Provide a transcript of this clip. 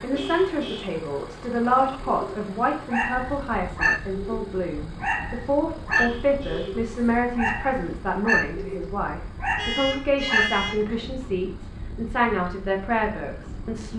In the centre of the table stood a large pot of white and purple hyacinth in full bloom, the fourth or fifth of Miss Samaritan's presents that morning to his wife. The congregation sat in cushioned seats and sang out of their prayer books, and